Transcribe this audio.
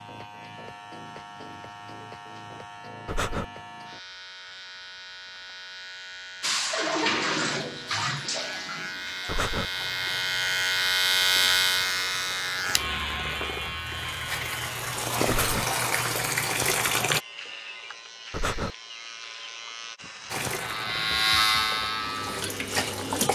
(no speech)